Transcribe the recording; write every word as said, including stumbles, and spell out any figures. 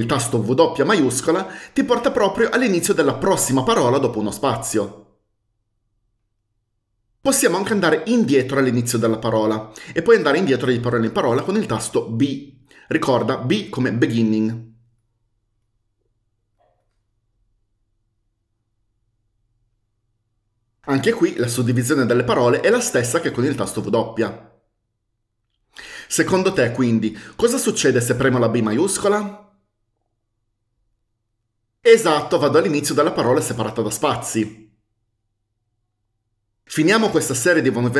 Il tasto W maiuscola ti porta proprio all'inizio della prossima parola dopo uno spazio. Possiamo anche andare indietro all'inizio della parola e poi andare indietro di parola in parola con il tasto B. Ricorda B come beginning. Anche qui la suddivisione delle parole è la stessa che con il tasto W. Secondo te, quindi, cosa succede se premo la B maiuscola? Esatto, vado all'inizio della parola separata da spazi. Finiamo questa serie di